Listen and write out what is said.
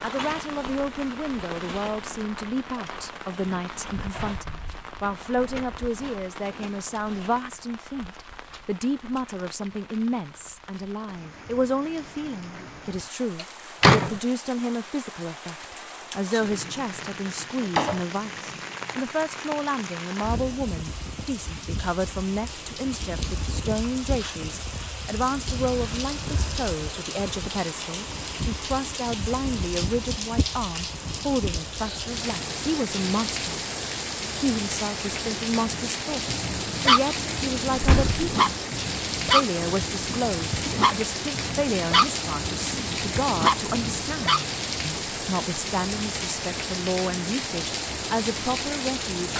At the rattle of the opened window the world seemed to leap out of the night and confront him, while floating up to his ears there came a sound vast and faint, the deep mutter of something immense and alive. It was only a feeling, it is true, but it produced on him a physical effect, as though his chest had been squeezed in a vice. On the first floor landing a marble woman, decently covered from neck to instep with stone draperies, advanced a row of lifeless clothes to the edge of the pedestal and thrust out blindly a rigid white arm holding a fracture of light. He was a monster. He himself was thinking monstrous thoughts, and yet he was like other people. Failure was disclosed, a distinct failure on his part to see, to guard, to understand. Notwithstanding his respect for law and usage, as a proper refuge